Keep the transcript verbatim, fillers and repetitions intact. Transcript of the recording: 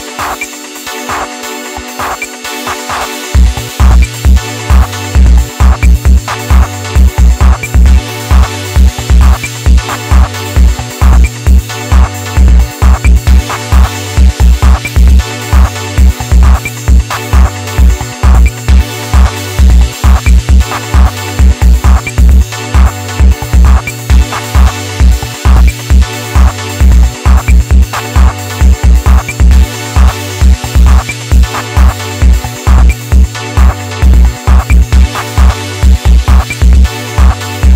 (no speech)